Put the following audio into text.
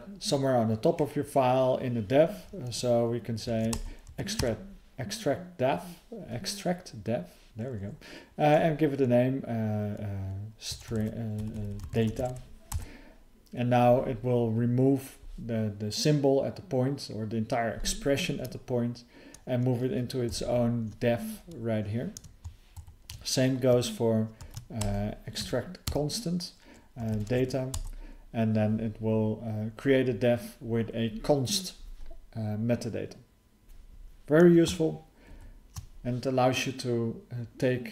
somewhere on the top of your file in the dev. So we can say extract dev, there we go, and give it a name, data. And now it will remove the symbol at the point, or the entire expression at the point, and move it into its own dev right here. Same goes for extract constant data, and then it will create a dev with a const metadata. Very useful, and it allows you to take